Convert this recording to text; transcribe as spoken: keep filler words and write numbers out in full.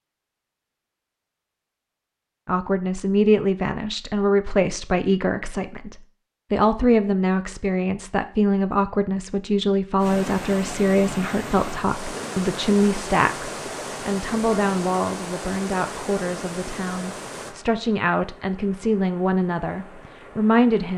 Awkwardness immediately vanished and were replaced by eager excitement. They all three of them now experienced that feeling of awkwardness which usually follows after a serious and heartfelt talk of the chimney stacks and tumble-down walls of the burned-out quarters of the town, stretching out and concealing one another, reminded him